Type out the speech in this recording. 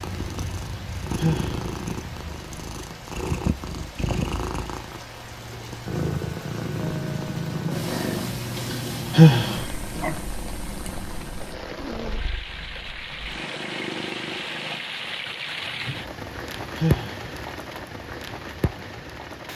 (no speech)